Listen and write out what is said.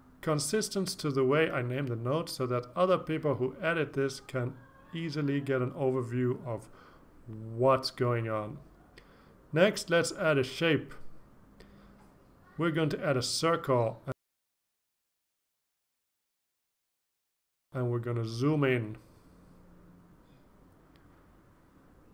consistent to the way I name the node so that other people who edit this can easily get an overview of what's going on. Next, let's add a shape. We're going to add a circle and we're going to zoom in.